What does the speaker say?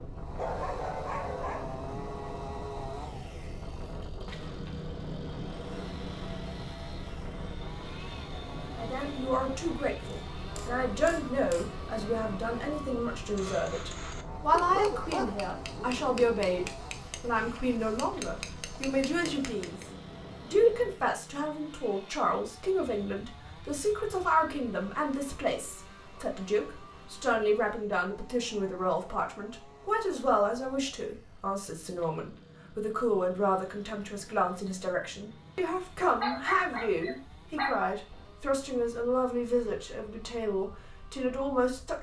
Again, you are too grateful, and I don't know as we have done anything much to deserve it. While I am queen here, I shall be obeyed. When I am queen no longer, you may do as you please. Do you confess to having told Charles, King of England, the secrets of our kingdom and this place? Said the Duke, sternly wrapping down the petition with a roll of parchment. Quite as well as I wish to, answered Sir Norman, with a cool and rather contemptuous glance in his direction. You have come, have you? He cried, thrusting his unlovely visage over the table till it almost touched